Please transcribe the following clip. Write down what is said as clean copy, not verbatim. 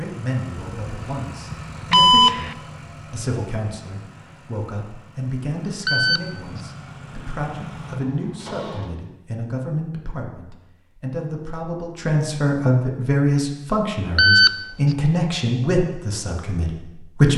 great many woke up at once. An official, a civil councillor, woke up and began discussing at once the project of a new subcommittee in a government department and of the probable transfer of various functionaries in connection with the subcommittee.